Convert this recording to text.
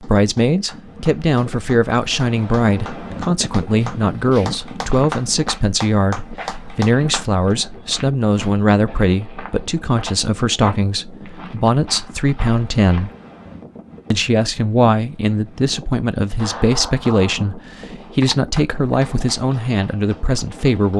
Bridesmaids, kept down for fear of outshining bride, consequently not girls, 12 and 6 a yard. Veneering's flowers, snub-nosed one rather pretty, but too conscious of her stockings. Bonnets, £3.10. And she asked him why, in the disappointment of his base speculation, he does not take her life with his own hand under the present favourable